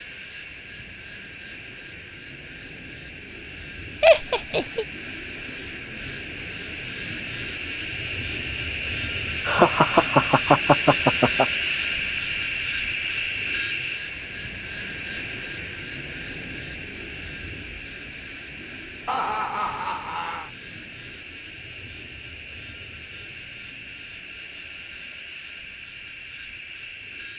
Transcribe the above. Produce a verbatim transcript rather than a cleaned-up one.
(no speech)